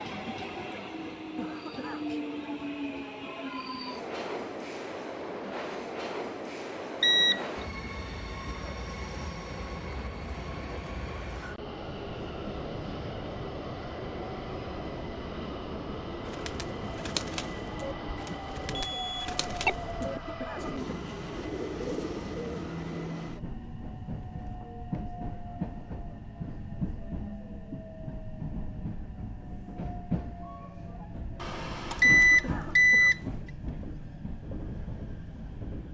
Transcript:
(no speech)